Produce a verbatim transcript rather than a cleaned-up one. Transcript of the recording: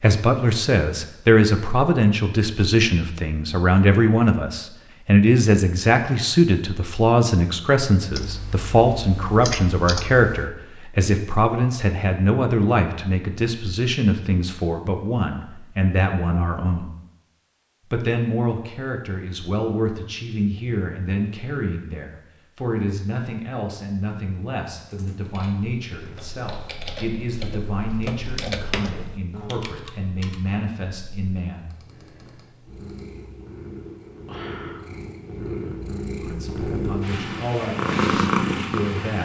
As Butler says, there is a providential disposition of things around every one of us, and it is as exactly suited to the flaws and excrescences, the faults and corruptions of our character, as if Providence had had no other life to make a disposition of things for but one, and that one our own. But then moral character is well worth achieving here and then carrying there, for it is nothing else and nothing less than the divine nature itself. It is the divine nature incarnate in corporate and made manifest in man. Principle upon which all our actions, good or bad,